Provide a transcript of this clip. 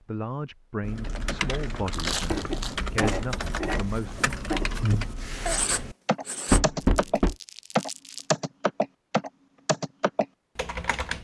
The large-brained, small-bodied man cares nothing for most things.